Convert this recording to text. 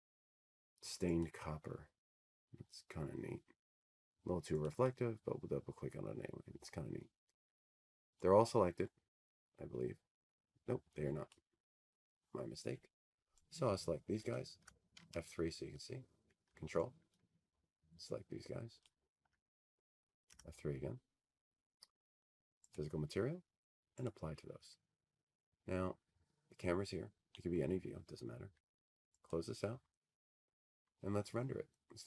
Stained copper. It's kind of neat. A little too reflective, but we'll double click on it anyway. It's kind of neat. They're all selected, I believe. Nope, they are not. My mistake. So I'll select these guys. F3 so you can see. Control. Select these guys. F3 again. Physical material. And apply to those. Now, the camera's here. It could be any view. It doesn't matter. Close this out. And let's render it.